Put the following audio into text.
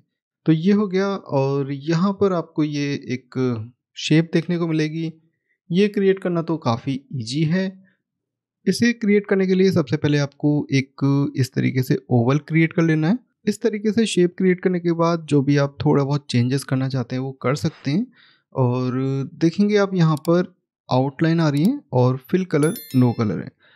तो ये हो गया और यहाँ पर आपको ये एक शेप देखने को मिलेगी। ये क्रिएट करना तो काफ़ी ईजी है। इसे क्रिएट करने के लिए सबसे पहले आपको एक इस तरीके से ओवल क्रिएट कर लेना है। इस तरीके से शेप क्रिएट करने के बाद जो भी आप थोड़ा बहुत चेंजेस करना चाहते हैं वो कर सकते हैं। और देखेंगे आप यहाँ पर आउटलाइन आ रही है और फिल कलर नो कलर है।